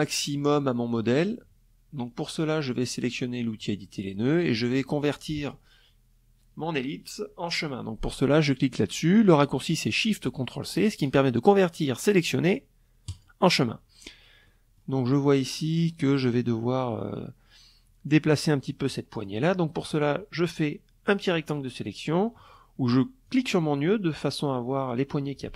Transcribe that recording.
maximum à mon modèle. Donc pour cela, je vais sélectionner l'outil éditer les nœuds et je vais convertir mon ellipse en chemin. Donc pour cela, je clique là-dessus. Le raccourci, c'est Shift-Ctrl-C, ce qui me permet de convertir sélectionné en chemin. Donc je vois ici que je vais devoir déplacer un petit peu cette poignée-là. Donc pour cela, je fais un petit rectangle de sélection où je clique sur mon nœud de façon à voir les poignées qui apparaissent.